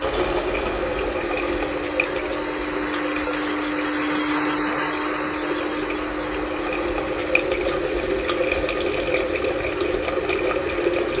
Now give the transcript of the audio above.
(no speech)